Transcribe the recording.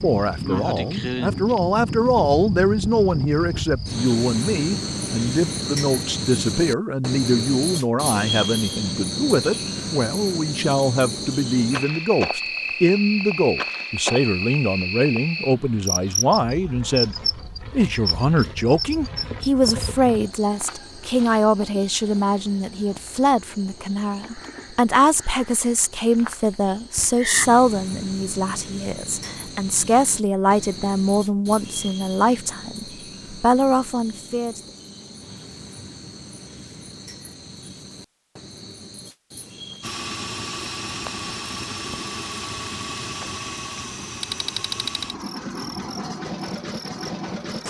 For after all, there is no one here except you and me, and if the notes disappear, and neither you nor I have anything to do with it, well, we shall have to believe in the ghost. In the ghost. The sailor leaned on the railing, opened his eyes wide, and said, "Is your honor joking?" He was afraid lest King Iobates should imagine that he had fled from the Chimera. And as Pegasus came thither so seldom in these latter years, and scarcely alighted there more than once in a lifetime, Bellerophon feared.